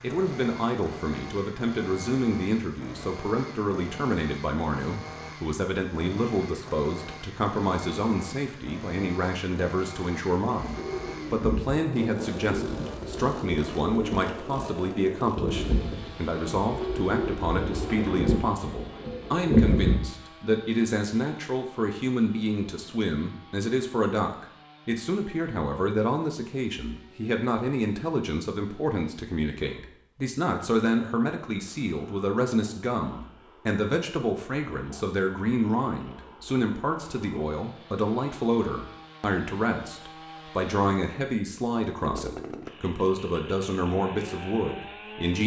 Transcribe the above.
It would have been idle for me to have attempted resuming the interview so peremptorily terminated by Marnoo, who was evidently little disposed to compromise his own safety by any rash endeavours to ensure mine; but the plan he had suggested struck me as one which might possibly be accomplished, and I resolved to act upon it as speedily as possible. I am convinced that it is as natural for a human being to swim as it is for a duck. It soon appeared, however, that on this occasion he had not any intelligence of importance to communicate. These nuts are then hermetically sealed with a resinous gum, and the vegetable fragrance of their green rind soon imparts to the oil a delightful odor. I retired to rest by drawing a heavy slide across it, composed of a dozen or more bits of wood, ingenious